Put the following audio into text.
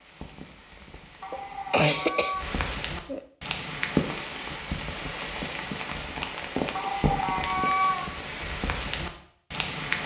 (no speech)